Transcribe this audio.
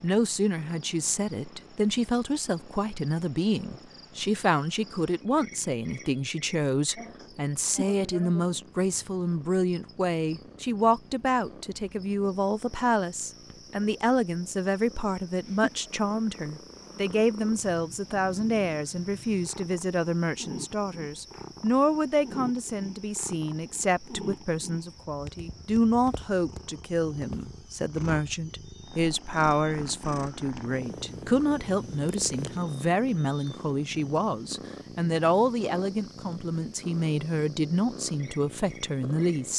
No sooner had she said it than she felt herself quite another being. She found she could at once say anything she chose, and say it in the most graceful and brilliant way. She walked about to take a view of all the palace, and the elegance of every part of it much charmed her. They gave themselves 1,000 airs and refused to visit other merchants' daughters, nor would they condescend to be seen except with persons of quality. "Do not hope to kill him," said the merchant. "His power is far too great." Could not help noticing how very melancholy she was, and that all the elegant compliments he made her did not seem to affect her in the least.